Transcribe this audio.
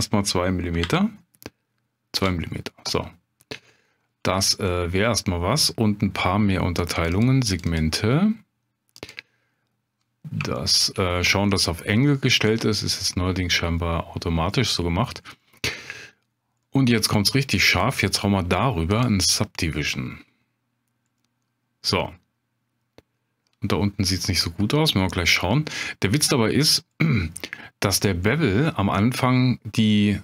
erstmal 2 mm. 2 mm, so. Das wäre erstmal was. Und ein paar mehr Unterteilungen, Segmente. Das schauen, dass auf Engel gestellt ist, ist jetzt neuerdings scheinbar automatisch so gemacht. Und jetzt kommt es richtig scharf. Jetzt hauen wir darüber ein Subdivision. So. Und da unten sieht es nicht so gut aus, müssen wir gleich schauen. Der Witz dabei ist, dass der Bevel am Anfang die